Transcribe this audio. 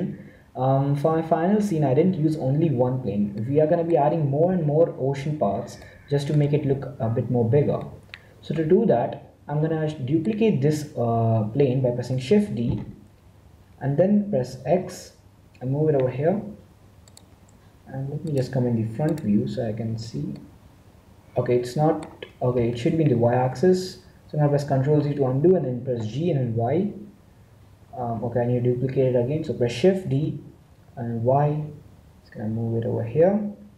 For my final scene, I didn't use only one plane. We are going to be adding more and more ocean parts just to make it look a bit more bigger. So to do that, I'm going to duplicate this plane by pressing Shift D and then press X and move it over here. And let me just come in the front view so I can see. Okay, it's not, okay, it should be in the Y-axis. So now press Ctrl Z to undo and then press G and then Y. Okay, I need to duplicate it again. So press Shift D and Y. It's going to move it over here.